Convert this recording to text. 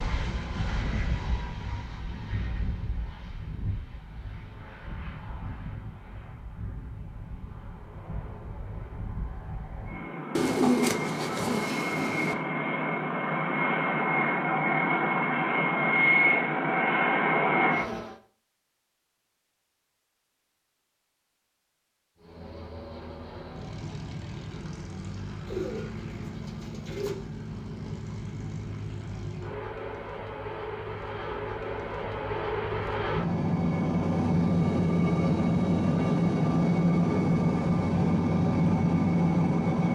(no speech)